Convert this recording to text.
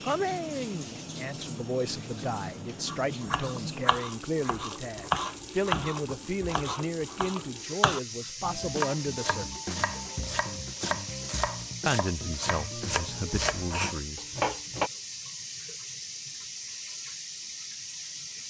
"Coming!" answered the voice of the guide, its strident tones carrying clearly to Tad, filling him with a feeling as near akin to joy as was possible under the surface. He abandoned himself to his habitual reveries.